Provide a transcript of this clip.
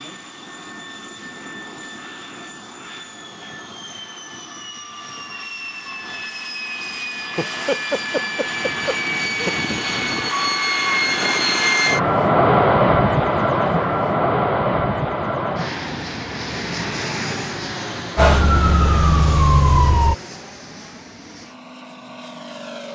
(no speech)